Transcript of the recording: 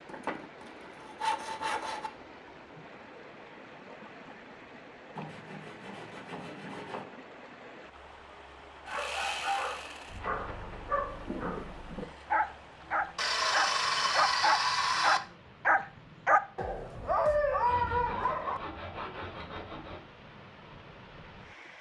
(no speech)